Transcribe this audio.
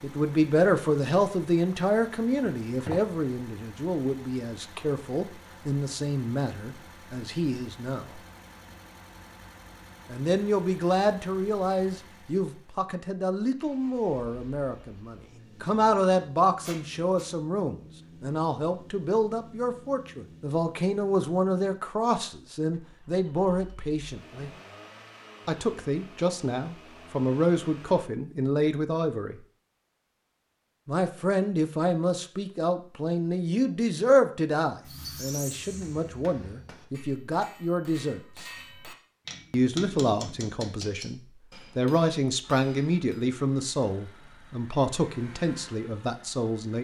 It would be better for the health of the entire community if every individual would be as careful in the same matter as he is now. And then you'll be glad to realize you've pocketed a little more American money. Come out of that box and show us some rooms, and I'll help to build up your fortune. The volcano was one of their crosses, and they bore it patiently. I took thee, just now, from a rosewood coffin inlaid with ivory. My friend, if I must speak out plainly, you deserve to die, and I shouldn't much wonder if you got your deserts. Used little art in composition. Their writing sprang immediately from the soul, and partook intensely of that soul's nature.